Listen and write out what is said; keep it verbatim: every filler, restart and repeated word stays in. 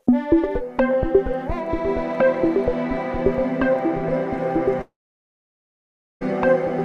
(no speech)